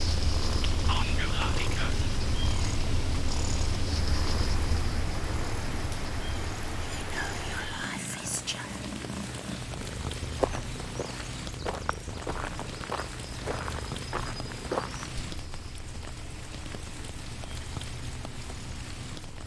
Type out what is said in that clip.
(no speech)